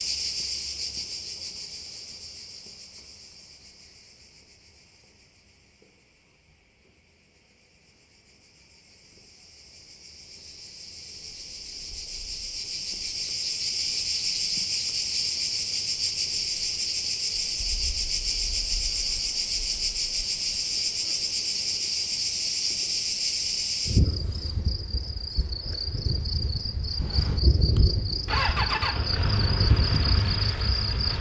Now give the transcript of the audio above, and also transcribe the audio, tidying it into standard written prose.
(no speech)